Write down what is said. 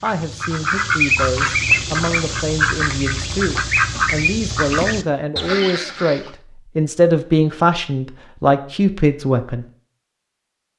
I have seen hickory bows among the Plains Indians too, and these were longer and always straight, instead of being fashioned like Cupid's weapon.